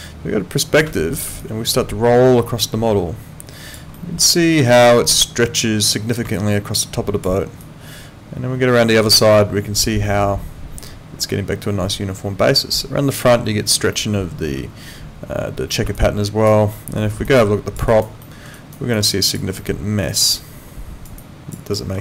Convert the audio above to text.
We go to perspective and we start to roll across the model. You can see how it stretches significantly across the top of the boat. And then we get around the other side, we can see how it's getting back to a nice uniform basis. Around the front you get stretching of the checker pattern as well. And if we go have a look at the prop, we're going to see a significant mess. Does it make